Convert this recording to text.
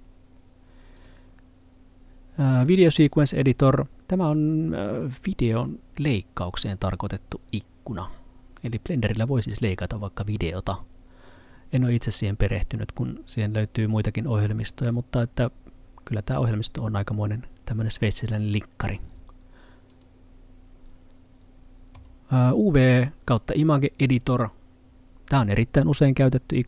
Video Sequence Editor. Tämä on videon leikkaukseen tarkoitettu ikkuna. Eli Blenderillä voi siis leikata vaikka videota. En ole itse siihen perehtynyt, kun siihen löytyy muitakin ohjelmistoja, mutta että kyllä tämä ohjelmisto on aikamoinen tämmöinen sveitsiläinen linkkari. UV kautta Image Editor. Tämä on erittäin usein käytetty